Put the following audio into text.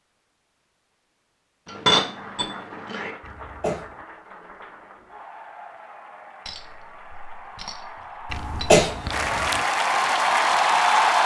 (no speech)